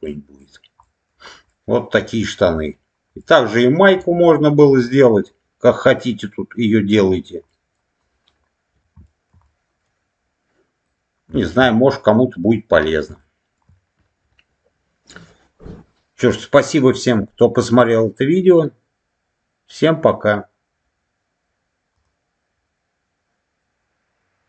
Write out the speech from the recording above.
будет. Вот такие штаны. И также и майку можно было сделать. Как хотите, тут ее делайте. Не знаю, может, кому-то будет полезно. Что ж, спасибо всем, кто посмотрел это видео. Всем пока.